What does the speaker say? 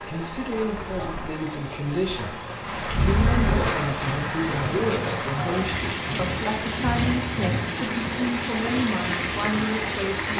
Considering present Linton conditions, remember sometimes even worse than Boasty. A flappy Chinese snake could be seen from any mine 1 year's way from